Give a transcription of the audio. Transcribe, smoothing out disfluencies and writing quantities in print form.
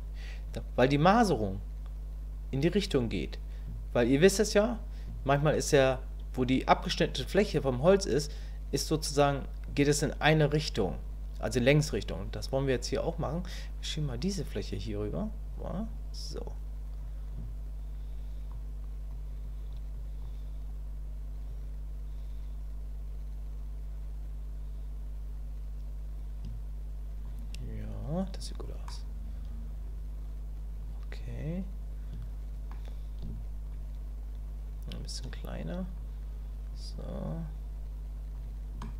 Weil die Maserung in die Richtung geht. Weil ihr wisst es ja, manchmal ist ja, wo die abgeschnittene Fläche vom Holz ist sozusagen, geht es in eine Richtung, also in Längsrichtung. Das wollen wir jetzt hier auch machen. Wir schieben mal diese Fläche hier rüber. So. Ja, das sieht gut aus. Okay. Ein bisschen kleiner. So.